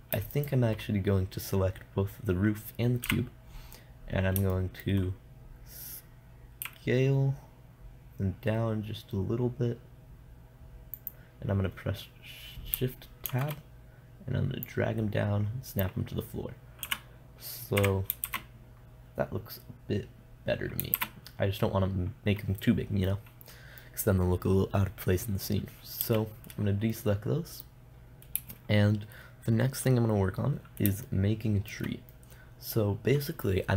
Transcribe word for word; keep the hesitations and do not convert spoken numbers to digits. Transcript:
I think I'm actually going to select both the roof and the cube, and I'm going to scale them down just a little bit, and I'm going to press Shift Tab, and I'm going to drag them down and snap them to the floor. So that looks a bit better to me. I just don't want to make them too big, you know, because then they'll look a little out of place in the scene. So I'm going to deselect those, and the next thing I'm going to work on is making a tree. So basically, I'm